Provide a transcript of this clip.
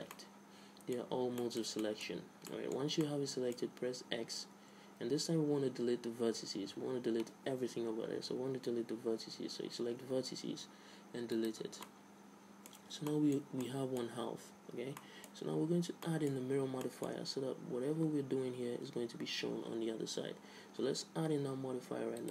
There are all modes of selection. Alright, once you have it selected, press X, and this time we want to delete the vertices. We want to delete everything over there, so we want to delete the vertices. So you select vertices and delete it. So now we have 1/2. Okay, so now we're going to add in the mirror modifier so that whatever we're doing here is going to be shown on the other side. So let's add in our modifier right now.